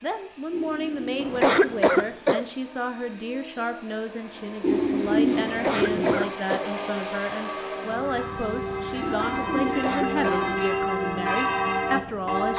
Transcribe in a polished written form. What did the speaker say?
Then one morning the maid went to wake her, and she saw her dear sharp nose and chin against the light, and her hand like that in front of her, and well, I suppose she'd gone to play kings in heaven, dear Cousin Mary, after all, as